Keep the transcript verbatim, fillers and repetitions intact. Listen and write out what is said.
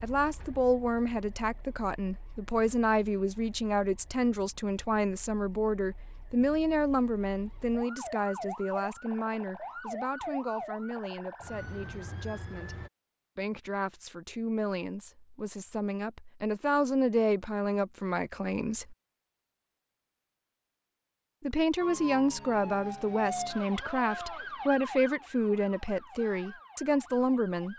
At last the bollworm had attacked the cotton, the poison ivy was reaching out its tendrils to entwine the summer border, the millionaire lumberman, thinly disguised as the Alaskan miner, was about to engulf our Millie and upset nature's adjustment. "Bank drafts for two millions," was his summing up, "and a thousand a day piling up from my claims." The painter was a young scrub out of the West named Kraft, who had a favorite food and a pet theory. It's against the lumberman.